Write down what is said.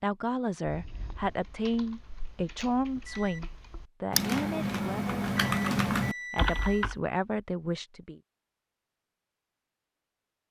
Now Gulliver had obtained a charmed swing that made it at the place wherever they wished to be.